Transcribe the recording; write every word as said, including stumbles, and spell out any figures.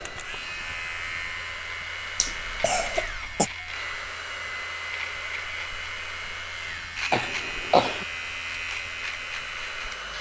(no speech)